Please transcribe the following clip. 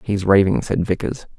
"He's raving," said Vickers.